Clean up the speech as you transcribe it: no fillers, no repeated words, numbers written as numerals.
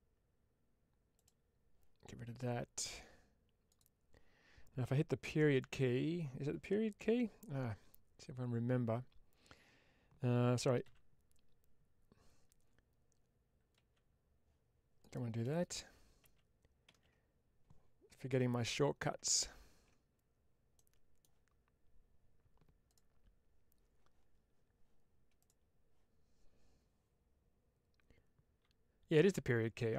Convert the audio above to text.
Get rid of that. Now if I hit the period key, is it the period key? See if I can remember. Sorry. Don't want to do that. Forgetting my shortcuts. Yeah, it is the period key.